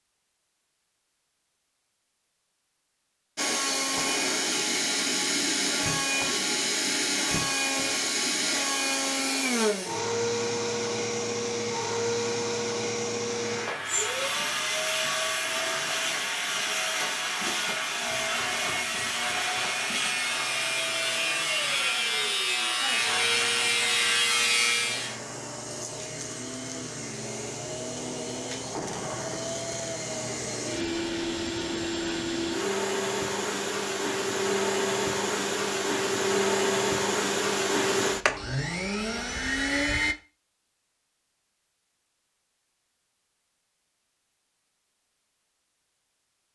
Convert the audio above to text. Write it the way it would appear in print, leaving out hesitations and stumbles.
(no speech)